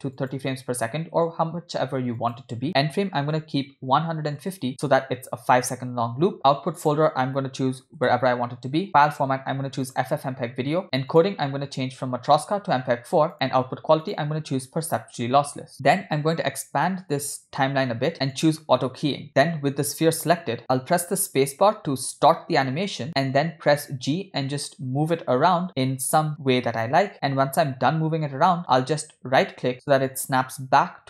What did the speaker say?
to 30 frames per second, or how much ever you want it to be. End frame, I'm going to keep 150 so that it's a 5-second long loop. Output folder, I'm going to choose wherever I want it to be. File format, I'm going to choose FFmpeg video. Encoding, I'm going to change from Matroska to MPEG-4, and output quality, I'm going to choose perceptually lossless. Then I'm going to expand this timeline a bit and choose auto keying. Then with the sphere selected, I'll press the spacebar to start the animation and then press G and just move it around in some way that I like. And once I'm done moving it around, I'll just right click so that it snaps back